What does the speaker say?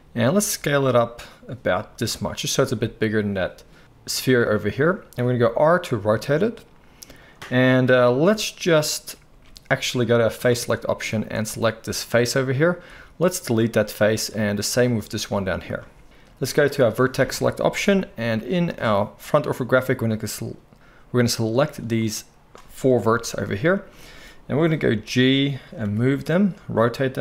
And let's scale it up about this much, just so it's a bit bigger than that sphere over here. And we're gonna go R to rotate it. And let's just actually go to a face select option and select this face over here. Let's delete that face, and the same with this one down here. Let's go to our vertex select option, and in our front orthographic, we're gonna select these 4 verts over here. And we're gonna go G and move them, rotate them.